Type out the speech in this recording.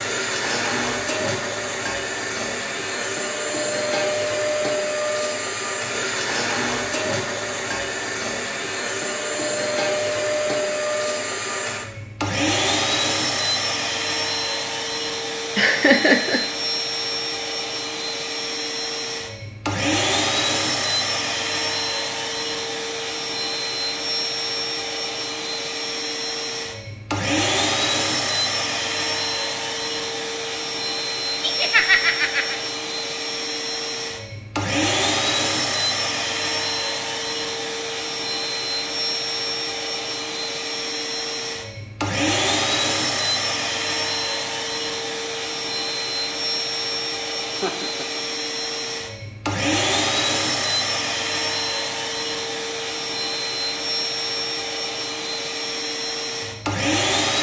(no speech)